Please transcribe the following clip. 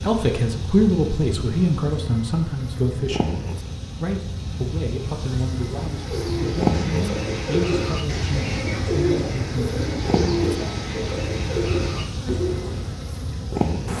Elphick has a queer little place where he and Cardlestone sometimes go fishing. Right away up in one of the rocks.